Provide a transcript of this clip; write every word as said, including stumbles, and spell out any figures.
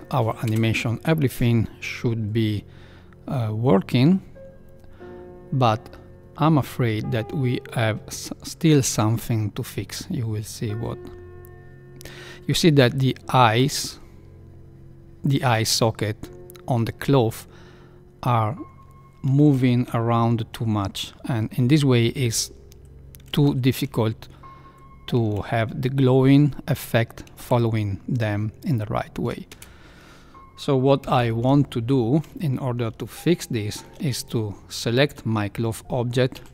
our animation, everything should be uh, working, but I'm afraid that we have s still something to fix. You will see what. You see that the eyes, the eye socket on the cloth are moving around too much, and in this way it's too difficult to have the glowing effect following them in the right way. So what I want to do in order to fix this is to select my cloth object